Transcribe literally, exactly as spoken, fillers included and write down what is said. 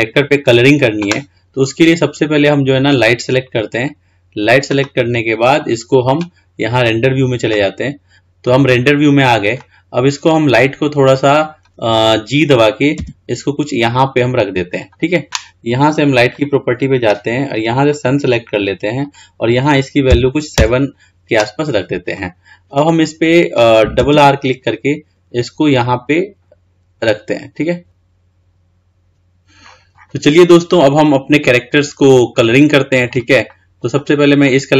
Vector पे colouring करनी है तो उसके लिए सबसे पहले हम जो है ना लाइट सेलेक्ट करते हैं। लाइट सेलेक्ट करने के बाद इसको हम यहाँ रेंडर व्यू में चले जाते हैं। तो हम रेंडर व्यू में आ गए। अब इसको हम लाइट को थोड़ा सा जी दबा के इसको कुछ यहाँ पे हम रख देते हैं। ठीक है, यहाँ से हम लाइट की प्रॉपर्टी पे जाते हैं और यहाँ से सन सेलेक्ट कर लेते हैं और यहाँ इसकी वैल्यू कुछ सेवन के आसपास रख देते हैं। अब हम इस पे डबल आर क्लिक करके इसको यहाँ पे रखते हैं। ठीक है, तो चलिए दोस्तों अब हम अपने कैरेक्टर्स को कलरिंग करते हैं। ठीक है, तो सबसे पहले मैं इस कलर